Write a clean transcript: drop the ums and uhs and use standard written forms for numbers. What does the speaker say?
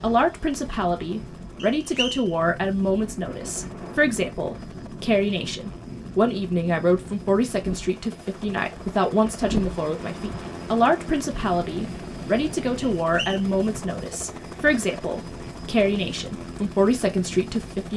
A large principality, ready to go to war at a moment's notice. For example, Carrie Nation. One evening I rode from 42nd Street to 59th without once touching the floor with my feet. A large principality, ready to go to war at a moment's notice. For example, Carrie Nation. From 42nd Street to 59th.